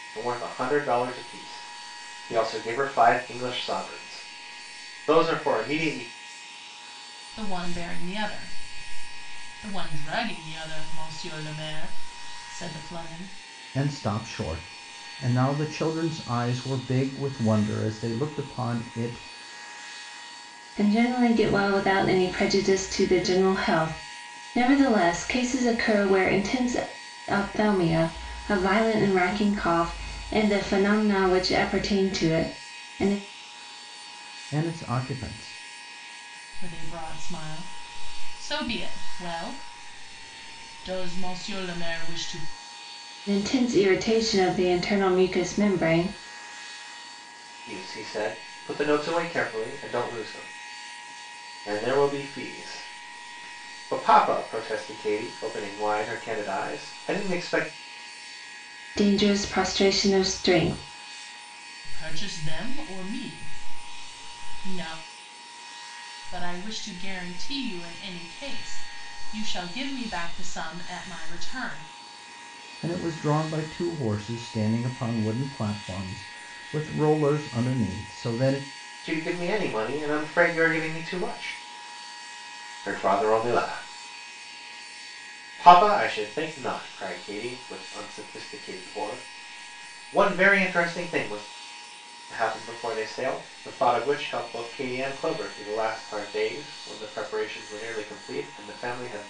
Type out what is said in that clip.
and worth $100 apiece. He also gave her 5 English sovereigns. Those are for immediate use. The one bearing the other. The one dragging the other, Monsieur le Maire, said the Fleming. And stopped short. And now the children's eyes were big with wonder as they looked upon it. And generally get well without any prejudice to their general health. Nevertheless, cases occur where intense ophthalmia, a violent and racking cough, and the phenomena which appertain to it, and its occupants. With a broad smile. So be it. Well, does Monsieur le Maire wish to... An intense irritation of the internal mucous membrane. Use, he said. Put the notes away carefully and don't lose them. And there will be fees. But Papa, protested Katie, opening wide her candid eyes, I didn't expect... Dangerous prostration of strength. Purchase them or me? No. But I wish to guarantee you in any case. You shall give me back the sum at my return. And it was drawn by 2 horses standing upon wooden platforms, with rollers underneath, so that it... You give me any money, and I'm afraid you're giving me too much. Her father only laughed. Papa, I should think not, cried Katie, with unsophisticated horror. One very interesting thing was to happen before they sailed, the thought of which helped both Katie and Clover through the last hard days, when the preparations were nearly complete and the family had